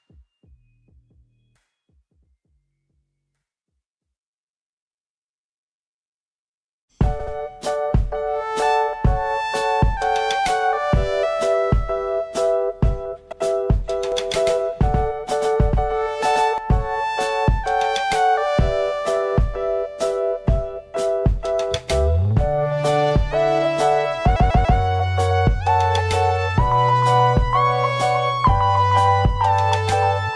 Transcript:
(no speech)